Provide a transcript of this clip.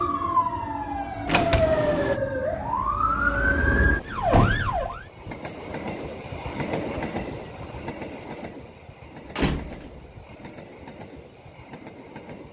(no speech)